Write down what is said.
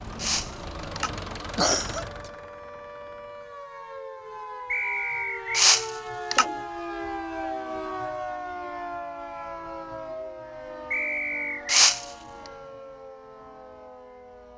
(no speech)